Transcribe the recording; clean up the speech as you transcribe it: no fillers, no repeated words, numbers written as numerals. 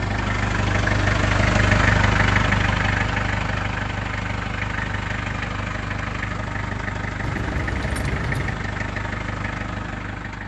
(no speech)